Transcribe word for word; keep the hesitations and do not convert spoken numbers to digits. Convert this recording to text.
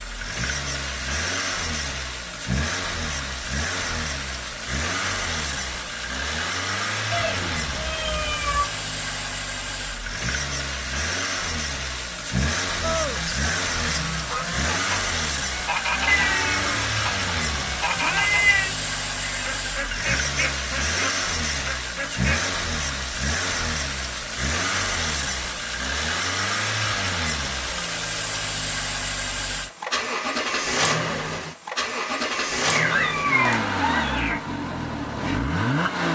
(no speech)